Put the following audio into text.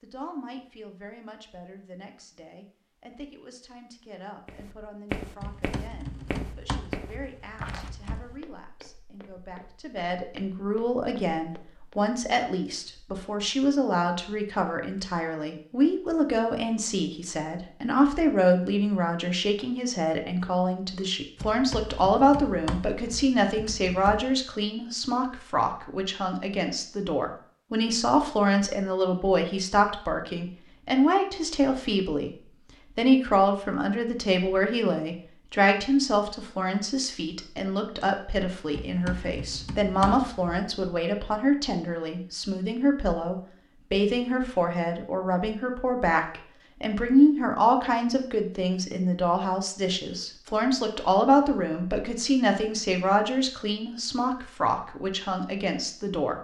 The doll might feel very much better the next day and think it was time to get up and put on the new frock again, but she was very apt to have a relapse and go back to bed and gruel again once at least before she was allowed to recover entirely. "We will go and see," he said, and off they rode, leaving Roger shaking his head and calling to the sheep. Florence looked all about the room, but could see nothing save Roger's clean smock frock, which hung against the door. When he saw Florence and the little boy, he stopped barking and wagged his tail feebly. Then he crawled from under the table where he lay, dragged himself to Florence's feet, and looked up pitifully in her face. Then Mamma Florence would wait upon her tenderly, smoothing her pillow, bathing her forehead, or rubbing her poor back, and bringing her all kinds of good things in the dollhouse dishes. Florence looked all about the room, but could see nothing save Roger's clean smock frock, which hung against the door.